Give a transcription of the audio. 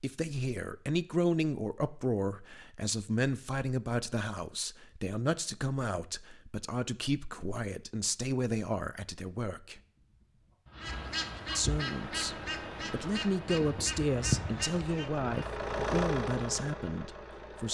If they hear any groaning or uproar, as of men fighting about the house, they are not to come out, but are to keep quiet and stay where they are at their work. Servants, but let me go upstairs and tell your wife all that has happened.